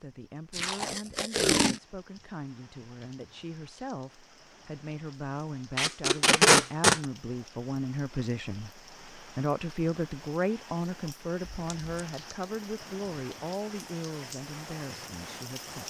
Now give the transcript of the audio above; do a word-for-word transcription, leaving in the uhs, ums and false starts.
that the Emperor and Emperor had spoken kindly to her, and that she herself had made her bow and backed out of the way admirably for one in her position, and ought to feel that the great honor conferred upon her had covered with glory all the ills and embarrassments she had suffered.